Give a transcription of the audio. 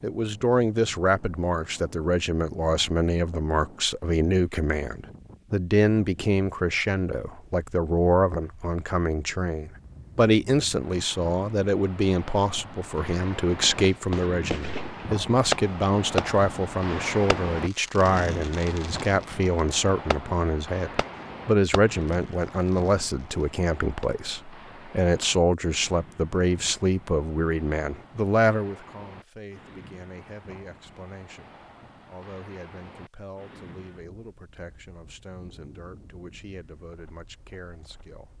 It was during this rapid march that the regiment lost many of the marks of a new command. The din became crescendo, like the roar of an oncoming train. But he instantly saw that it would be impossible for him to escape from the regiment. His musket bounced a trifle from his shoulder at each stride and made his cap feel uncertain upon his head. But his regiment went unmolested to a camping place, and its soldiers slept the brave sleep of wearied men. The latter, with calm faith, began a heavy explanation. Although he had been compelled to leave a little protection of stones and dirt to which he had devoted much care and skill.